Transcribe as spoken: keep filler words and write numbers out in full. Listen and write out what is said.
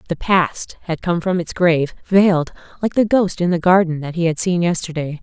The past had come from its grave, veiled, like the ghost in the garden that he had seen yesterday.